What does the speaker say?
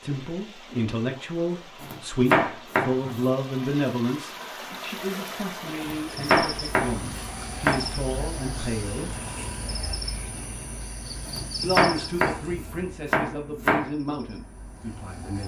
Simple, intellectual, sweet, full of love and benevolence, she is a fascinating and perfect woman. He is tall and pale, belongs to the 3 princesses of the Brazen Mountain, replied the maid.